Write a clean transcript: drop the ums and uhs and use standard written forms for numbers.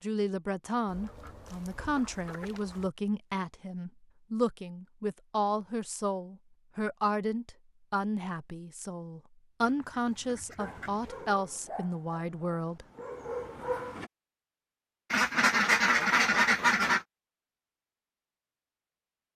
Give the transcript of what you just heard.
Julie Le Breton, on the contrary, was looking at him, looking with all her soul, her ardent, unhappy soul, unconscious of aught else in the wide world.